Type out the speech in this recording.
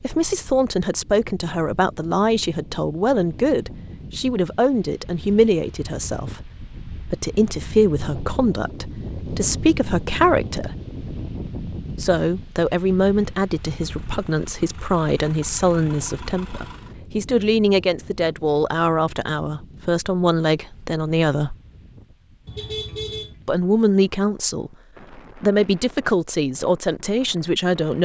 If Mrs. Thornton had spoken to her about the lie she had told, well and good. She would have owned it and humiliated herself. But to interfere with her conduct, to speak of her character. So, though every moment added to his repugnance, his pride, and his sullenness of temper, he stood leaning against the dead wall hour after hour, first on one leg, then on the other. And womanly counsel. There may be difficulties or temptations which I don't